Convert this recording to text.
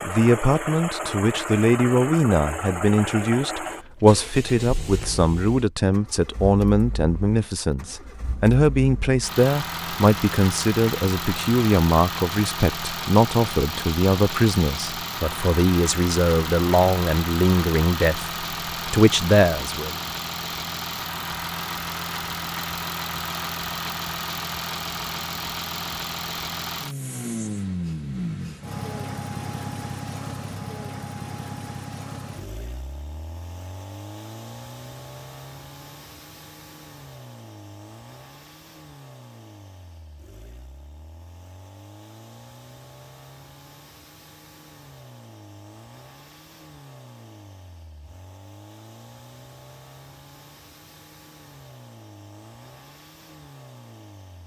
The apartment to which the Lady Rowena had been introduced was fitted up with some rude attempts at ornament and magnificence, and her being placed there might be considered as a peculiar mark of respect not offered to the other prisoners. But for thee is reserved a long and lingering death, to which theirs will.